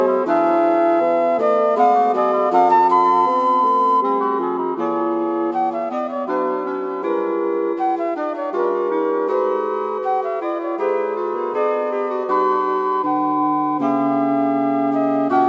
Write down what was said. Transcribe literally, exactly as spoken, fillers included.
(no speech)